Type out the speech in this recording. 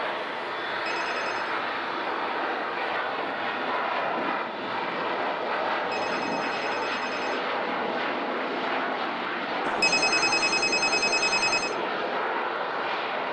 (no speech)